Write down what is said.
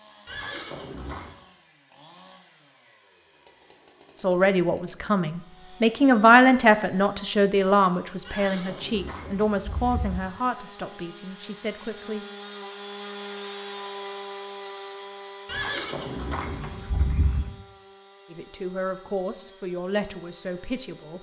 It's already what was coming. Making a violent effort not to show the alarm which was paling her cheeks and almost causing her heart to stop beating, she said quickly, "Give it to her, of course, for your letter was so pitiable.